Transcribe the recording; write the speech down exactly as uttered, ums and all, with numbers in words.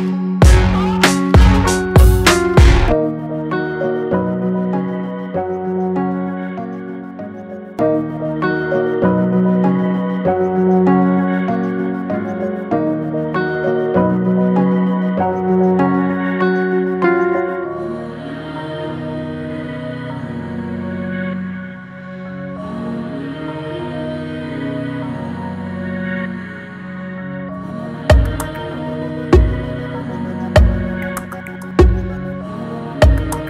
(no speech)